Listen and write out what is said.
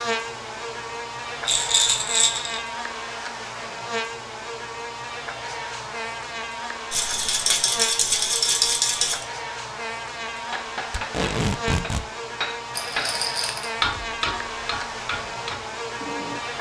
(no speech)